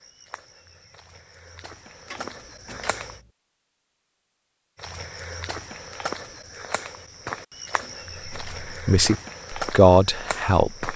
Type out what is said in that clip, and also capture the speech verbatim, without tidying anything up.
Missy, God help.